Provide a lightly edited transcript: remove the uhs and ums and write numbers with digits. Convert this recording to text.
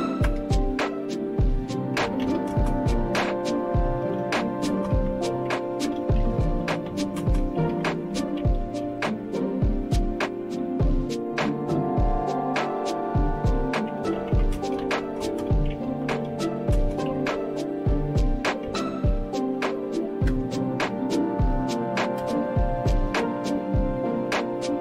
(no speech)